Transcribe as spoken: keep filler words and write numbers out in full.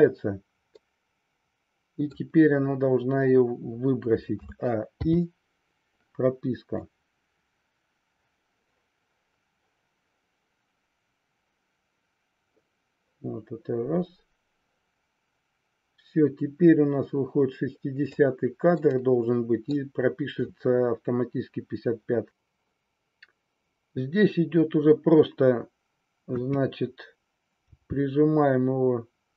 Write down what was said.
И теперь она должна ее выбросить. А, и прописка. Вот это раз. Все, теперь у нас выходит шестидесятый кадр должен быть и пропишется автоматически пятьдесят пятый. Здесь идет уже просто, значит, прижимаем его